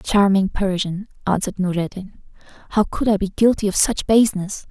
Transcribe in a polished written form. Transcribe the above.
"Charming Persian," answered Noureddin, "how could I be guilty of such baseness?